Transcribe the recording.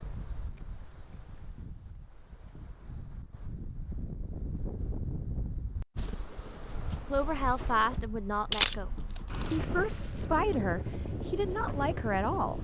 Clover held fast and would not let go. He first spied her. He did not like her at all.